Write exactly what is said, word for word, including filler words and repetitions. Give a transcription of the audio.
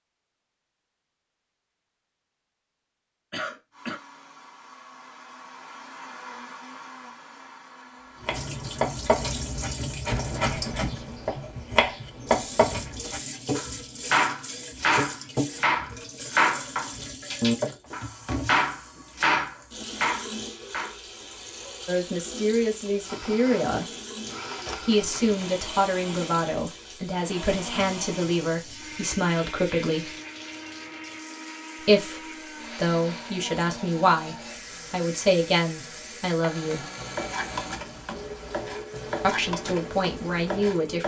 Mysteriously superior, he assumed a tottering bravado, and as he put his hand to the lever, he smiled crookedly. If, though, you should ask me why, I would say again, I love you. Instructions to a point where I knew a different